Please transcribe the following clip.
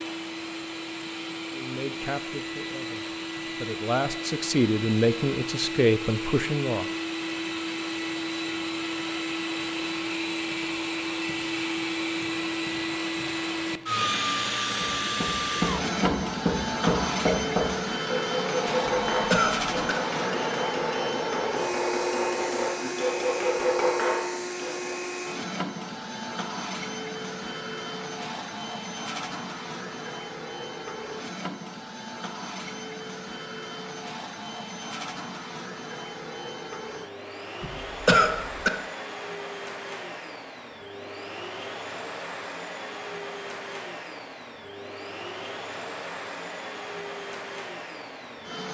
being made captive forever, but at last succeeded in making its escape and pushing off.